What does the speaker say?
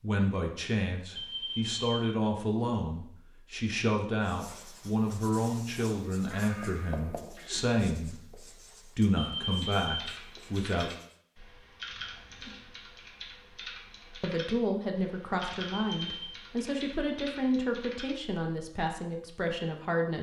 When by chance he started off alone, she shoved out one of her own children after him, saying, "Do not come back without." The duel had never crossed her mind, and so she put a different interpretation on this passing expression of hardness.